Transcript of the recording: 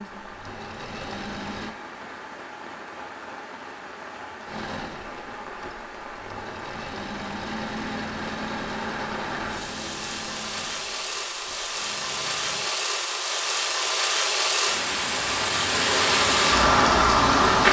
(no speech)